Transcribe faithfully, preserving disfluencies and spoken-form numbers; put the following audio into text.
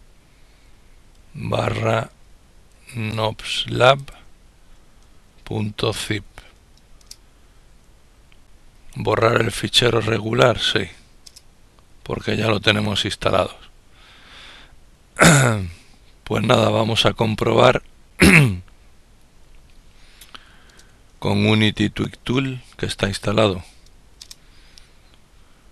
barra nopslab.zip. Borrar el fichero regular, sí, porque ya lo tenemos instalado. Pues nada, vamos a comprobar con Unity Tweak Tool que está instalado.